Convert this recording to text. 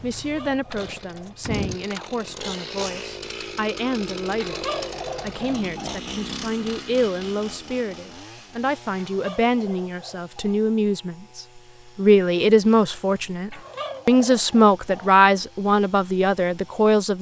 Monsieur then approached them, saying in a hoarse tone of voice, "I am delighted. I came here expecting to find you ill and low spirited, and I find you abandoning yourself to new amusements. Really, it is most fortunate. Rings of smoke that rise one above the other, the coils of